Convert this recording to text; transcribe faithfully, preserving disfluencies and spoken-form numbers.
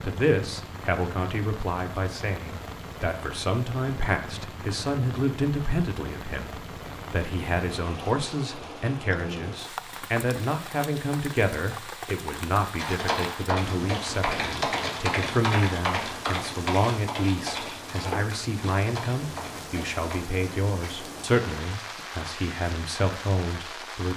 To this, Cavalcanti replied by saying that for some time past his son had lived independently of him, that he had his own horses and carriages, and that not having come together, it would not be difficult for them to leave separately. Take it from me then, and so long at least as I receive my income, you shall be paid yours. Certainly, as he had himself owned,